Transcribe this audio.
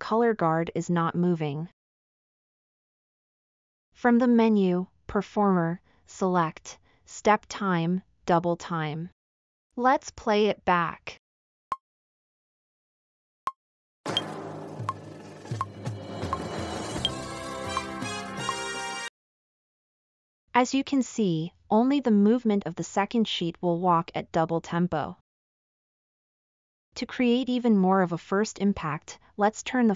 color guard is not moving. From the menu, Performer, select Step Time, Double Time. Let's play it back. As you can see, only the movement of the second sheet will walk at double tempo. To create even more of a first impact, let's turn the